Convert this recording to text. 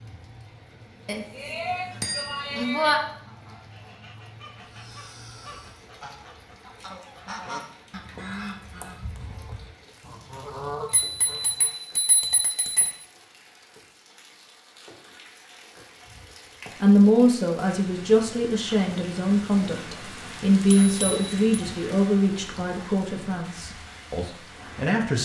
Gua and the more so as he was justly ashamed of his own conduct in being so egregiously overreached by the court of France. And after